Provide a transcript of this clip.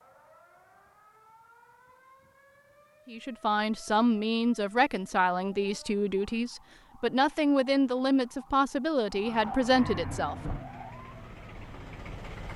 He should find some means of reconciling these two duties, but nothing within the limits of possibility had presented itself.